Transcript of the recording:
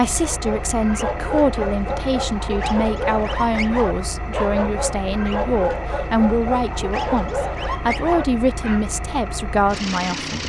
My sister extends a cordial invitation to you to make our home yours during your stay in New York, and will write you at once. I've already written Miss Tebbs regarding my offer.